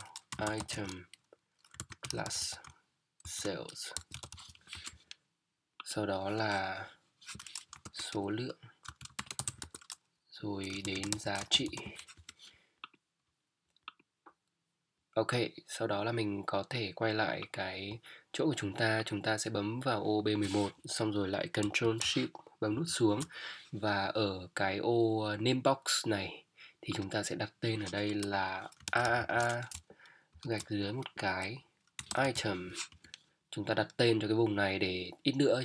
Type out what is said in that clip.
item plus sales, sau đó là số lượng, rồi đến giá trị. Ok, sau đó là mình có thể quay lại cái chỗ của chúng ta sẽ bấm vào ô B11, xong rồi lại Ctrl Shift bấm nút xuống, và ở cái ô name box này thì chúng ta sẽ đặt tên ở đây là AAA gạch dưới một cái item. Chúng ta đặt tên cho cái vùng này để ít nữa